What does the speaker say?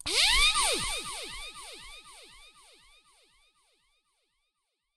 (no speech)